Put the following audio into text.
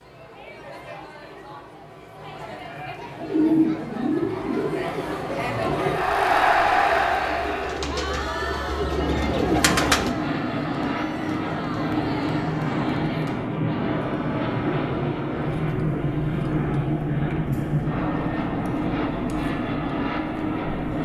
(no speech)